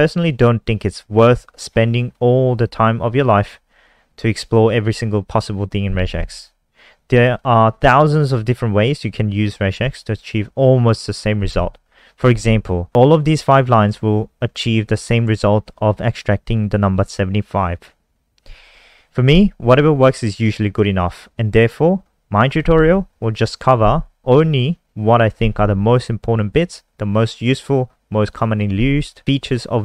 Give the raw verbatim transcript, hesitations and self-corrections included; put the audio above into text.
personally don't think it's worth spending all the time of your life to explore every single possible thing in regex. There are thousands of different ways you can use regex to achieve almost the same result. For example, all of these five lines will achieve the same result of extracting the number seventy-five. For me, whatever works is usually good enough, and therefore, my tutorial will just cover only what I think are the most important bits, the most useful, most commonly used features of